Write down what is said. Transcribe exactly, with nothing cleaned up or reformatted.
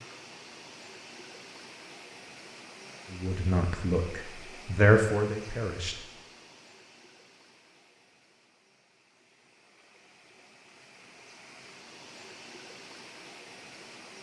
would not look. Therefore they perished.